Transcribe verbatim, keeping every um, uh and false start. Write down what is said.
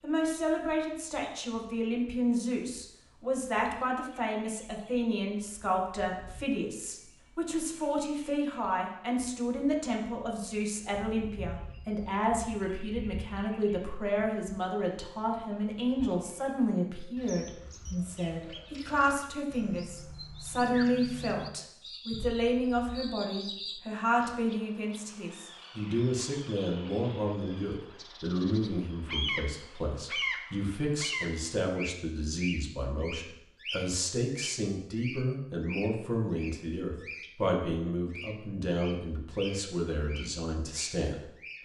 The most celebrated statue of the Olympian Zeus was that by the famous Athenian sculptor Phidias, which was forty feet high and stood in the temple of Zeus at Olympia. And as he repeated mechanically the prayer his mother had taught him, an angel suddenly appeared and said, he clasped her fingers, suddenly felt, with the leaning of her body, her heart beating against his. You do a sick man more harm than good, than removing him from place to place. You fix and establish the disease by motion, as stakes sink deeper and more firmly into the earth by being moved up and down in the place where they are designed to stand.